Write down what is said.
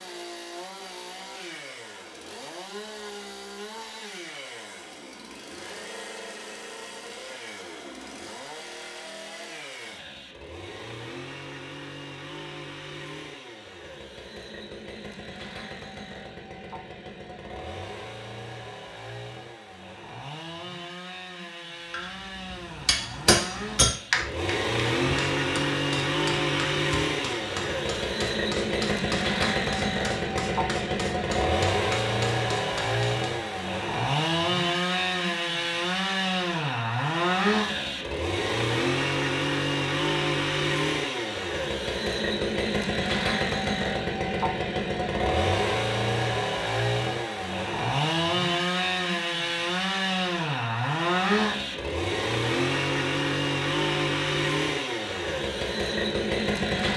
(no speech)